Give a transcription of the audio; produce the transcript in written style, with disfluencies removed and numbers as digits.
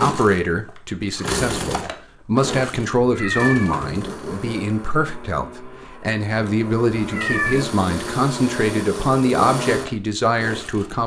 operator, to be successful, must have control of his own mind, be in perfect health, and have the ability to keep his mind concentrated upon the object he desires to accomplish.